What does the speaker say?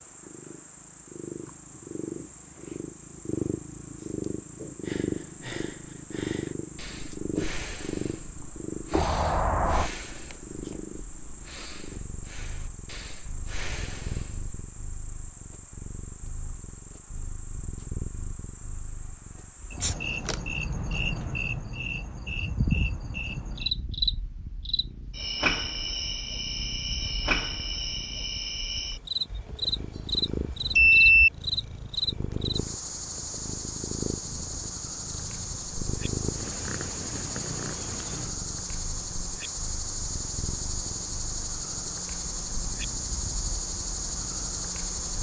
(no speech)